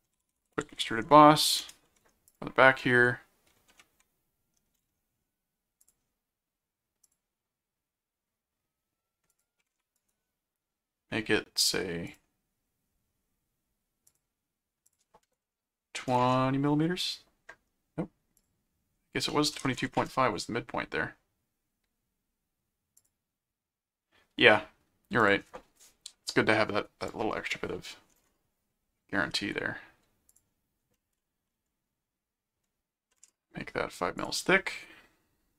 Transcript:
Quick extruded boss on the back here. Make it, say, 20 millimeters. Nope. I guess it was 22.5 was the midpoint there. Yeah, you're right. It's good to have that little extra bit of guarantee there. Make that 5 mils thick.